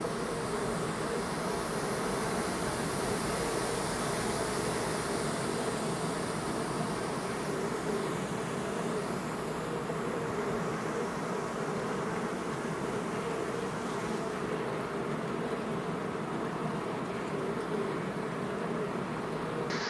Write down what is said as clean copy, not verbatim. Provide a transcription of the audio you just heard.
(no speech)